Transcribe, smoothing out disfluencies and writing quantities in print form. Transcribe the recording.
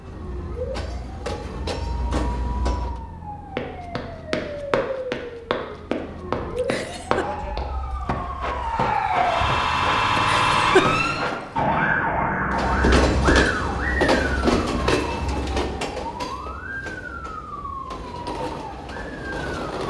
(no speech)